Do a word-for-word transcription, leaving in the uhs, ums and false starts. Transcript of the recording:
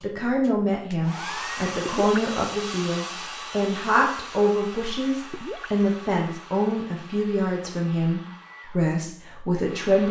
The Cardinal met him at the corner of the field, and hopped over bushes and the fence only a few yards from him, pressed with a trembling